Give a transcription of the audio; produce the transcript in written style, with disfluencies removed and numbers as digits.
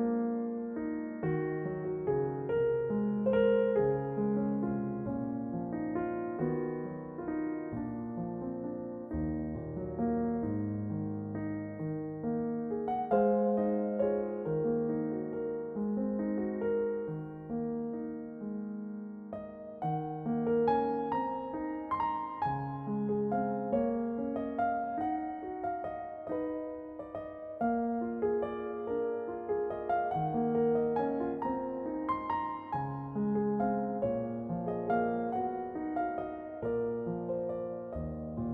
(no speech)